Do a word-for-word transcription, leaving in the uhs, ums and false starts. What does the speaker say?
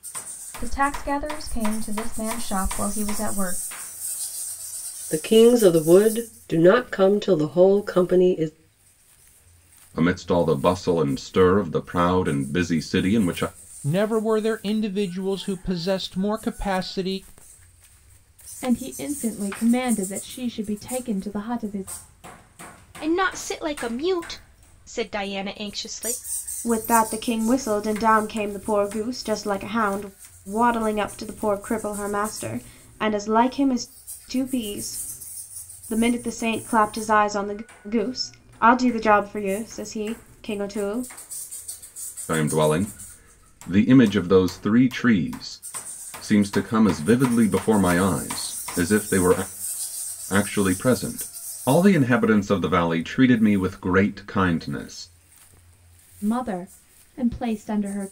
The tax gatherers came to this man's shop while he was at work. The kings of the wood do not come till the whole company is... Amidst all the bustle and stir of the proud and busy city in which I... Never were there individuals who possessed more capacity. And he instantly commanded that she should be taken to the hut of his... And not sit like a mute, said Diana anxiously. With that the king whistled, and down came the poor goose, just like a hound, waddling up to the poor cripple her master, and as like him as two peas. The minute the saint clapped his eyes on the goose, "I'll do the job for you," says he, King O'Toole. I am dwelling. The image of those three trees seems to come as vividly before my eyes as if they were actually present. All the inhabitants of the valley treated me with great kindness. Mother, and placed under her